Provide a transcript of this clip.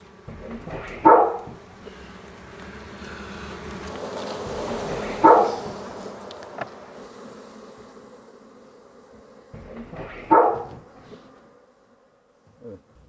(no speech)